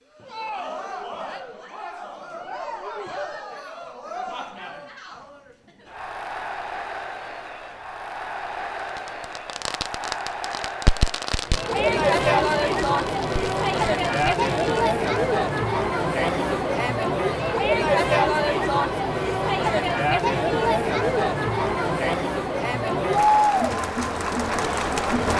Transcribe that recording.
(no speech)